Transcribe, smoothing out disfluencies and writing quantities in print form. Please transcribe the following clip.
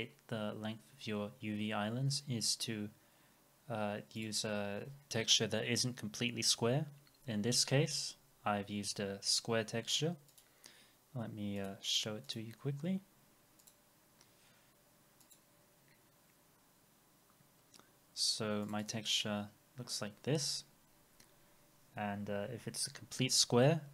the length of your UV islands is to use a texture that isn't completely square. In this case, I've used a square texture. Let me show it to you quickly. So my texture looks like this, and if it's a complete square,